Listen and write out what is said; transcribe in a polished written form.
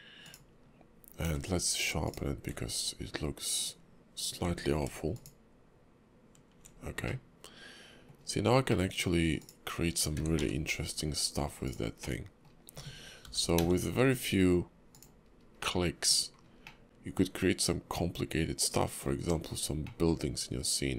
And let's sharpen it because it looks slightly awful. Okay. See, now I can actually create some really interesting stuff with that thing. So with very few clicks, you could create some complicated stuff. For example, some buildings in your scene.